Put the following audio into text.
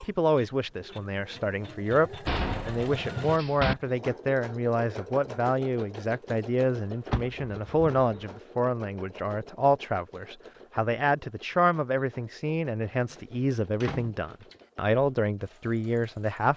People always wish this when they are starting for Europe, and they wish it more and more after they get there and realize of what value exact ideas and information and a fuller knowledge of the foreign language are to all travelers, how they add to the charm of everything seen and enhance the ease of everything done. Idle during the 3.5 years